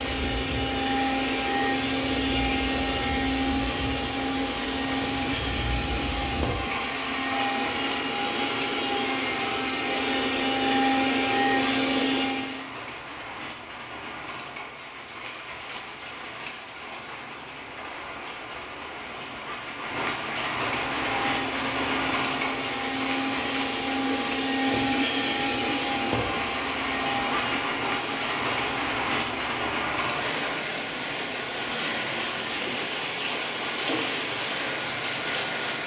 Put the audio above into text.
(no speech)